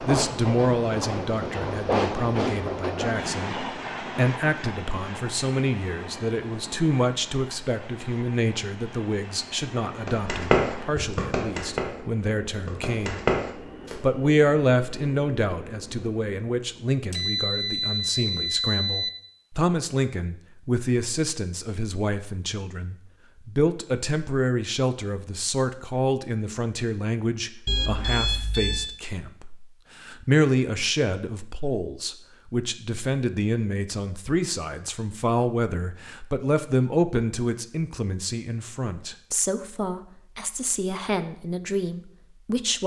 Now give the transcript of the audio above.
This demoralizing doctrine had been promulgated by Jackson and acted upon for so many years that it was too much to expect of human nature that the Whigs should not adopt it, partially at least, when their turn came. But we are left in no doubt as to the way in which Lincoln regarded the unseemly scramble. Thomas Lincoln, with the assistance of his wife and children, built a temporary shelter of the sort called in the frontier language a half-faced camp, merely a shed of poles, which defended the inmates on 3 sides from foul weather, but left them open to its inclemency in front. So far as to see a hen in a dream, which